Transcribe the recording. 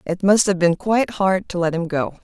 It must have been quite hard to let him go.